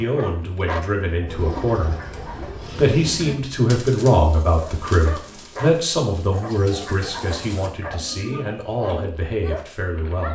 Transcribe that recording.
He owned, when driven into a corner, that he seemed to have been wrong about the crew, that some of them were as brisk as he wanted to see, and all had behaved fairly well.